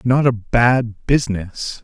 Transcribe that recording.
not a bad business.